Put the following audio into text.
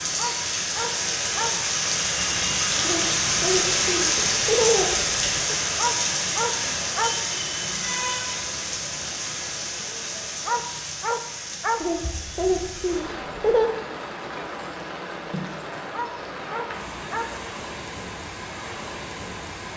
(no speech)